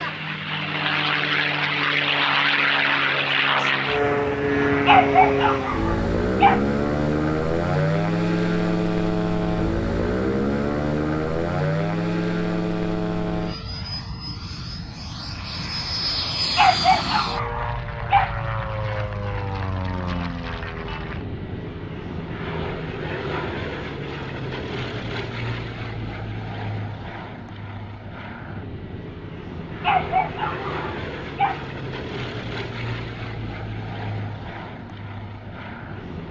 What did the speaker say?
(no speech)